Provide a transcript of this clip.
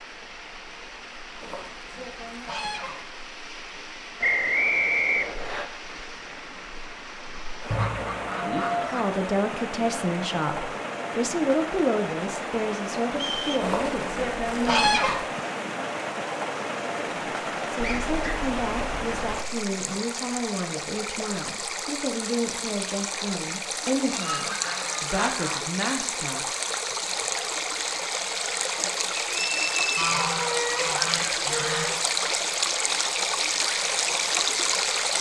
Oh, the delicatessen shop. Just a little below this, there is a sort of field. So we said to come back this afternoon anytime I wanted, or tomorrow. He said he didn't care just when, anytime. That was master.